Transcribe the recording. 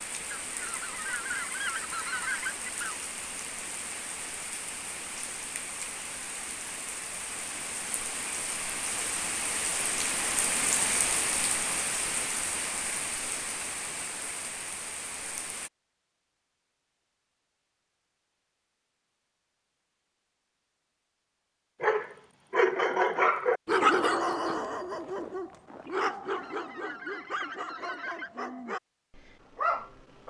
(no speech)